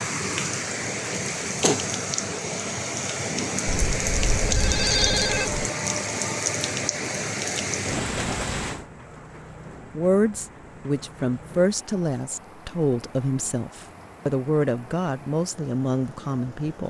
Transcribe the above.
Words which from first to last told of himself, are the word of God mostly among the common people.